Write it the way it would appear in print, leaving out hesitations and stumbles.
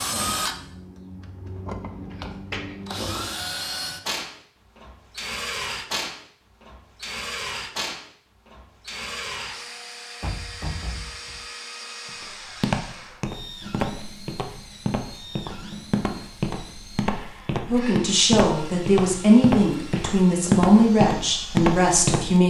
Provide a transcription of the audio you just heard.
Hoping to show that there was any link between this lonely wretch and the rest of humanity.